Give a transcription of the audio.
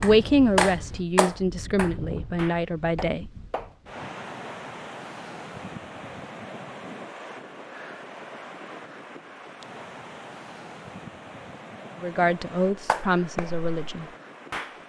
Waking or rest he used indiscriminately by night or by day. Regard to oaths, promises, or religion.